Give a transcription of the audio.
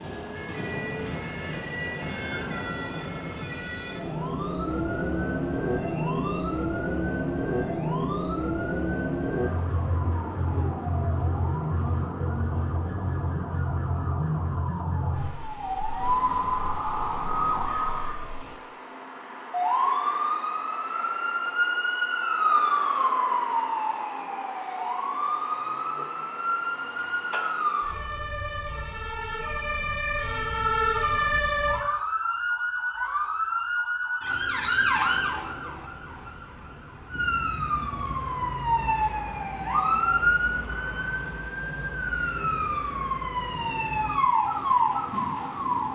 (no speech)